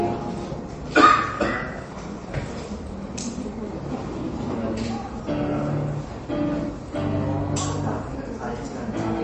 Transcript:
(no speech)